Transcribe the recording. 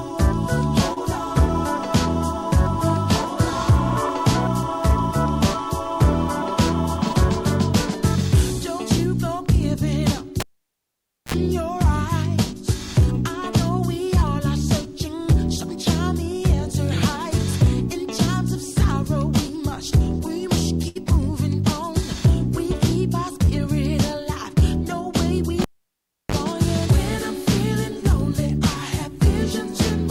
(no speech)